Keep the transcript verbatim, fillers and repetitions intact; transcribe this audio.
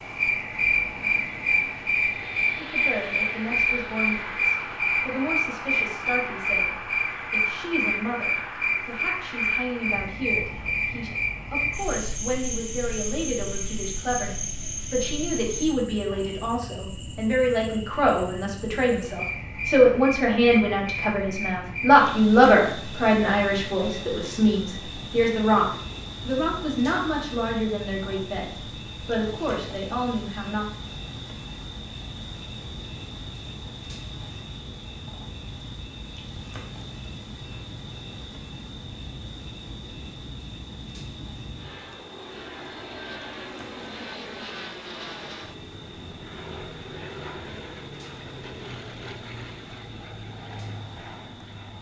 Pick a bird and make the next was born last. For the more suspicious Starkey said, "If she's a mother, perhaps she's hanging about here to help Peter." Of course, Wendy was very elated over Peter's cleverness, but she knew that he would be elated also, and very likely crow and thus betray himself. So at once her hand went out to cover his mouth. "Loch, you lubber!" cried an Irish voice that was Smead's. "Here's the rock." The rock was not much larger than their great bed, but of course they all knew how not to.